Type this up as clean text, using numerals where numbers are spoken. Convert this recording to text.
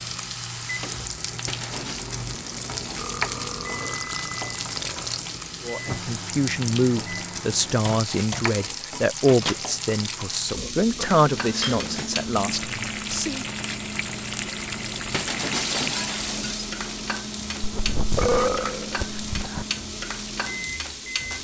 War and confusion move the stars in dread, their orbits then forsook. Growing tired of this nonsense at last, see,